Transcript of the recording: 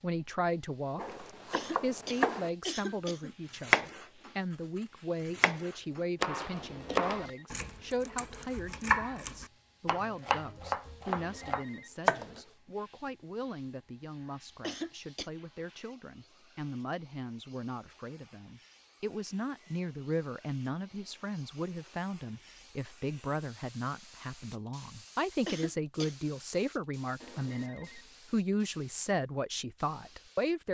When he tried to walk, his 8 legs stumbled over each other, and the weak way in which he waved his pinching forelegs showed how tired he was. The wild ducks, who nested in the sedges, were quite willing that the young muskrat should play with their children, and the mud hens were not afraid of them. It was not near the river, and none of his friends would have found him if Big Brother had not happened along. "I think it is a good deal safer," remarked a minnow, who usually said what she thought. "Wave